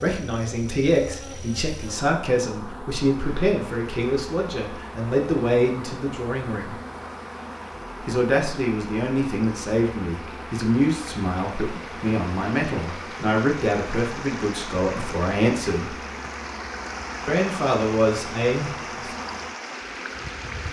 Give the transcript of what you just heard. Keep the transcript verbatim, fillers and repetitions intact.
Recognising T X, he checked his sarcasm, which he had prepared for a keyless lodger, and led the way into the drawing room. His audacity was the only thing that saved me. His amused smile put me on my mettle, and I ripped out a perfectly good scallop before I answered. Grandfather was a...